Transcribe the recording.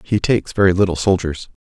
He takes very little soldiers.